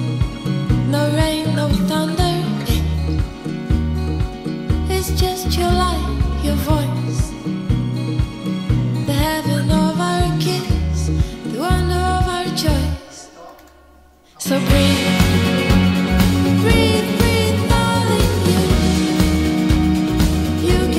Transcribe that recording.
No rain, no thunder, it's just your light, your voice, the heaven of our kiss, the wonder of our choice. So breathe, breathe, breathe.